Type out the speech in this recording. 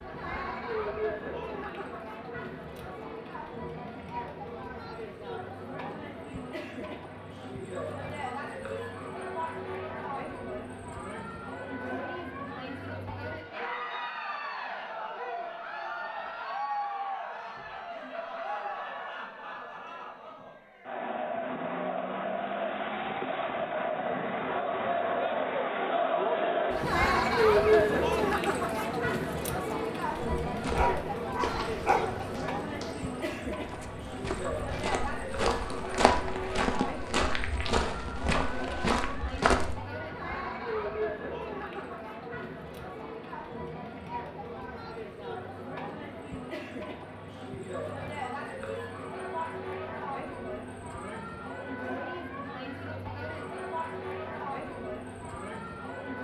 (no speech)